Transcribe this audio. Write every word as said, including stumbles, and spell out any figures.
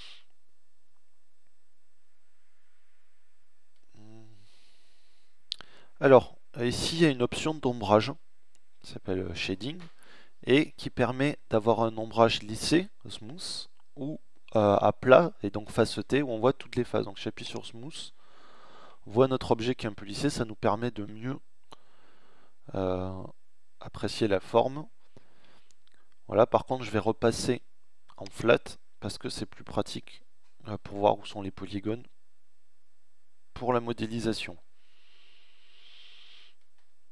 Alors, ici il y a une option d'ombrage qui s'appelle Shading et qui permet d'avoir un ombrage lissé, smooth, ou euh, à plat et donc faceté où on voit toutes les phases. Donc j'appuie sur smooth, on voit notre objet qui est un peu lissé, ça nous permet de mieux euh, apprécier la forme. Voilà, par contre je vais repasser en flat parce que c'est plus pratique euh, pour voir où sont les polygones pour la modélisation.